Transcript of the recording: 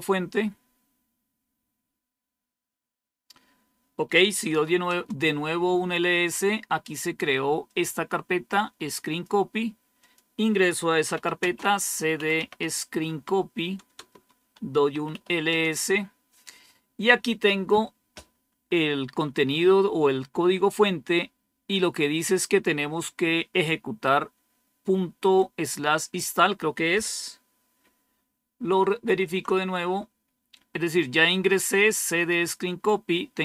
fuente. Ok, si doy de nuevo un ls, aquí se creó esta carpeta screen copy. Ingreso a esa carpeta cd screen copy, doy un ls y aquí tengo el contenido o el código fuente y lo que dice es que tenemos que ejecutar ./install, creo que es. Lo verifico de nuevo. Es decir, ya ingresé cd screen copy.